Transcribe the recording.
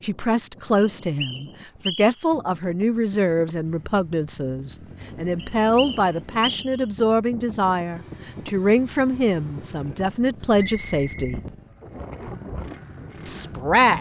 She pressed close to him, forgetful of her new reserves and repugnances, and impelled by the passionate, absorbing desire to wring from him some definite pledge of safety. Sprat!